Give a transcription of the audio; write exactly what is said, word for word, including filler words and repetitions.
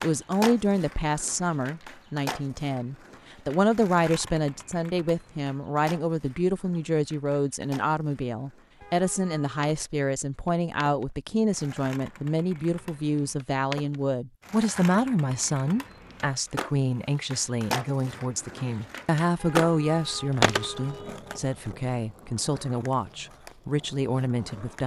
It was only during the past summer, nineteen ten, that one of the riders spent a Sunday with him riding over the beautiful New Jersey roads in an automobile, Edison in the highest spirits and pointing out with the keenest enjoyment the many beautiful views of valley and wood. "What is the matter, my son?" asked the Queen anxiously and going towards the King. "A half ago, yes, Your Majesty," said Fouquet, consulting a watch, richly ornamented with